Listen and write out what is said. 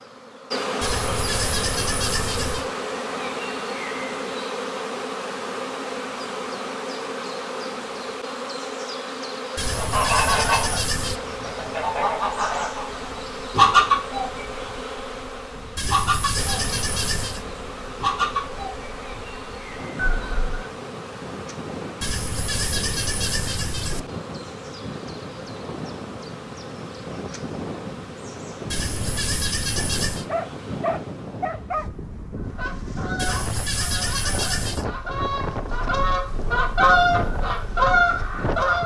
(no speech)